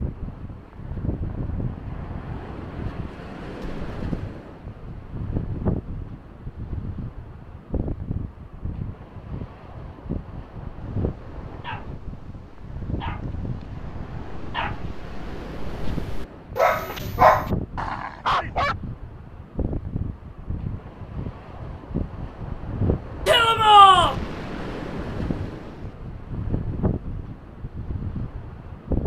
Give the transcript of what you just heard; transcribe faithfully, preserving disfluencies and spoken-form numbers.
(no speech)